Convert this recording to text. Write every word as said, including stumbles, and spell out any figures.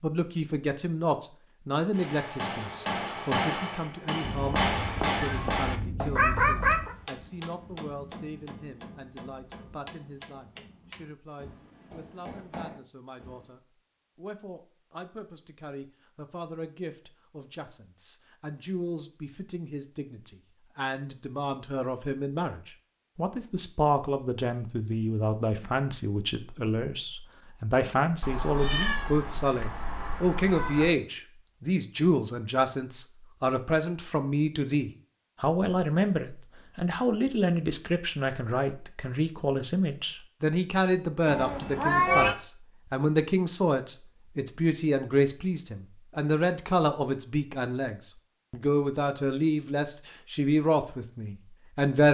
But look ye, forget him not, neither neglect his case. For should he come to any harm, then infallibly kill me, since I see not the world save in him, and delight but in his life. She replied, With love and gladness, O my daughter. Wherefore I purpose to carry her father a gift of jacinths and jewels befitting his dignity, and demand her of him in marriage. What is the sparkle of the gem to thee without thy fancy which it allures? And thy fancy is all a dream. Quoth Saleh, O King of the age, these jewels and jacinths are a present from me to thee. How well I remember it, and how little any description I can write can recall his image. Then he carried the bird up to the king's palace, and when the king saw it, its beauty and grace pleased him, and the red colour of its beak and legs. Go without her leave, lest she be wroth with me. And verily